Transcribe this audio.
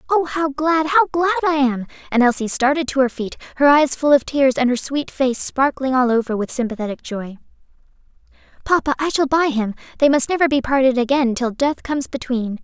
Oh, how glad I am!" And Elsie started to her feet, her eyes full of tears and her sweet face sparkling all over with sympathetic joy. "Papa, I shall buy him. They must never be parted again till death comes between."